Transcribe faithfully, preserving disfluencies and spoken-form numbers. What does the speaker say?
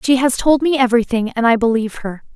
She has told me everything and I believe her.